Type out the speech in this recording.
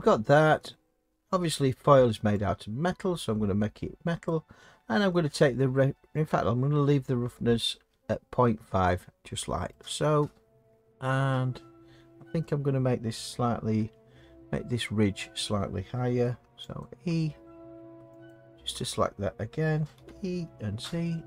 we've got that. Obviously foil is made out of metal, so I'm going to make it metal, and I'm going to take the in fact I'm going to leave the roughness at 0.5 just like so, and I think I'm going to make this ridge slightly higher, so E, just to select that again, E and C,